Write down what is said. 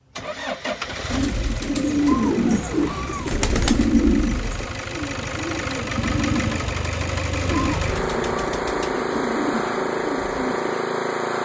(no speech)